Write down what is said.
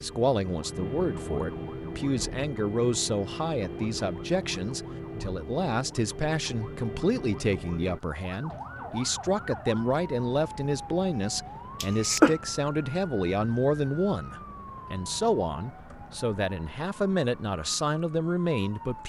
Squalling was the word for it. Pugh's anger rose so high at these objections, till at last, his passion completely taking the upper hand, he struck at them right and left in his blindness, and his stick sounded heavily on more than one, and so on, so that in half a minute not a sign of them remained but